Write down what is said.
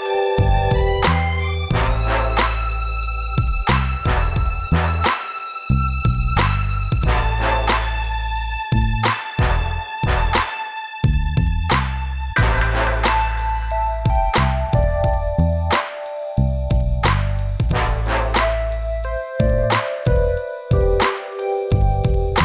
(no speech)